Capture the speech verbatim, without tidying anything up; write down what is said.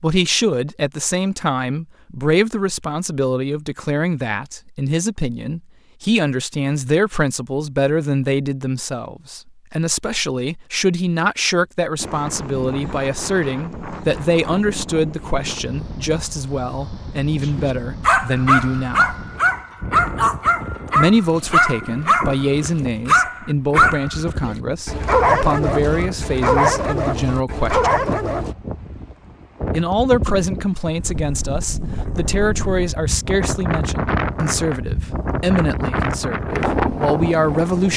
But he should, at the same time, brave the responsibility of declaring that, in his opinion, he understands their principles better than they did themselves. And especially should he not shirk that responsibility by asserting that they understood the question just as well and even better than we do now. Many votes were taken, by yeas and nays, in both branches of Congress, upon the various phases of the general question. In all their present complaints against us, the territories are scarcely mentioned. Conservative, eminently conservative, while we are revolutionary.